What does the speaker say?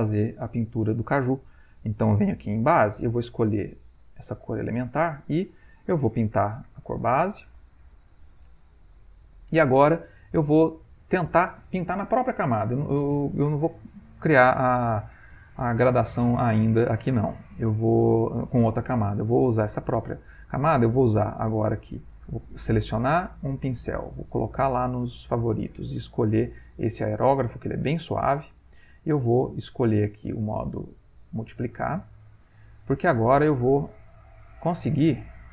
fazer a pintura do caju. Então eu venho aqui em base, eu vou escolher essa cor elementar e eu vou pintar a cor base. E agora eu vou tentar pintar na própria camada. Eu não vou criar a gradação ainda aqui não. Eu vou com outra camada. Eu vou usar essa própria camada, eu vou usar agora aqui. Vou selecionar um pincel, vou colocar lá nos favoritos e escolher esse aerógrafo, que ele é bem suave. Eu vou escolher aqui o modo multiplicar, porque agora eu vou conseguir